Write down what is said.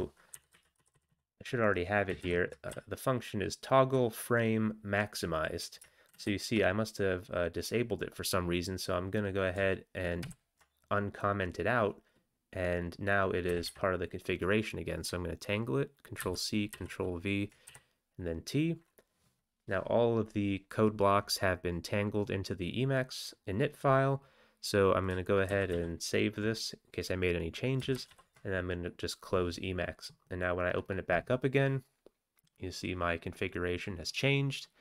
I should already have it here. The function is toggle frame maximized. So you see I must have disabled it for some reason, so I'm going to go ahead and uncomment it out, and now it is part of the configuration again. So I'm going to tangle it, Control-C, Control-V, and then T. Now all of the code blocks have been tangled into the Emacs init file, so I'm going to go ahead and save this in case I made any changes, and I'm going to just close Emacs. And now when I open it back up again, you see my configuration has changed.